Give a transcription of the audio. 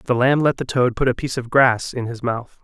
The lamb let the toad put a piece of grass in his mouth.